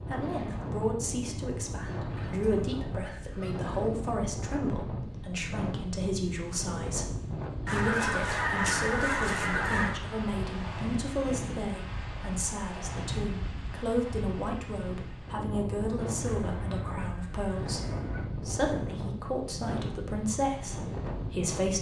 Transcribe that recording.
At length the Broad ceased to expand, drew a deep breath that made the whole forest tremble, and shrank into his usual size. He lifted it and saw before him the image of a maiden, beautiful as the day, and sad as the tomb, clothed in a white robe, having a girdle of silver and a crown of pearls. Suddenly he caught sight of the princess. His face